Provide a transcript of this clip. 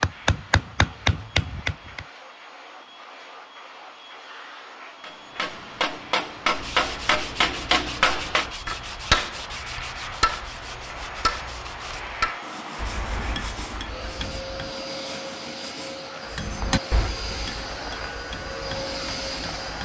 (no speech)